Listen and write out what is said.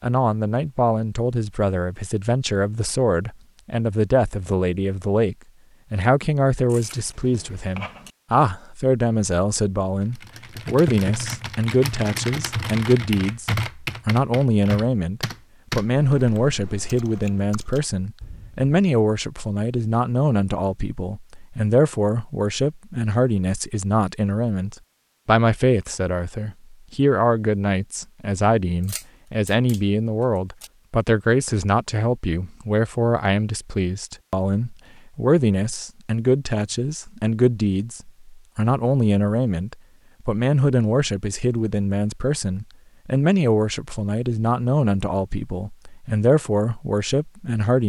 Anon the knight Balin told his brother of his adventure of the sword, and of the death of the Lady of the Lake, and how King Arthur was displeased with him. "Ah, fair damosel," said Balin, "worthiness, and good tatches, and good deeds, are not only in arrayment, but manhood and worship is hid within man's person, and many a worshipful knight is not known unto all people, and therefore worship and hardiness is not in arrayment." "By my faith," said Arthur, "here are good knights, as I deem, as any be in the world, but their grace is not to help you, wherefore I am displeased." Balin, "Worthiness, and good tatches, and good deeds, are not only in arrayment, but manhood and worship is hid within man's person, and many a worshipful knight is not known unto all people, and therefore worship and hardiness